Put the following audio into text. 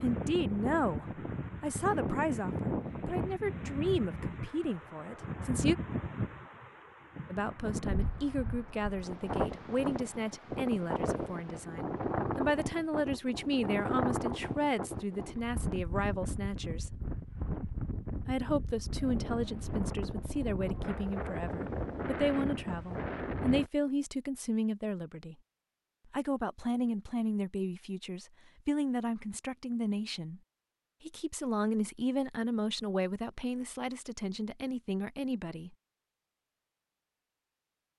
Indeed, no. I saw the prize offer, but I'd never dream of competing for it. Since you... About post time, an eager group gathers at the gate, waiting to snatch any letters of foreign design. And by the time the letters reach me, they are almost in shreds through the tenacity of rival snatchers. I had hoped those two intelligent spinsters would see their way to keeping him forever, but they want to travel, and they feel he's too consuming of their liberty. I go about planning their baby futures, feeling that I'm constructing the nation. He keeps along in his even, unemotional way without paying the slightest attention to anything or anybody.